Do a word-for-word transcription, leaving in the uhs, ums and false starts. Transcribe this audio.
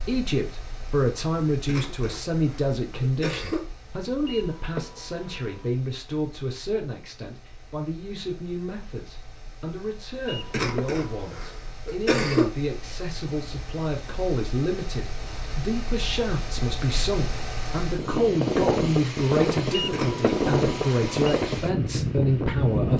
Egypt, for a time reduced to a semi-desert condition, has only in the past century been restored to a certain extent by the use of new methods, and a return to the old ones. In England the accessible supply of coal is limited, deeper shafts must be sunk, and the coal gotten with greater difficulty and at greater expense than in power of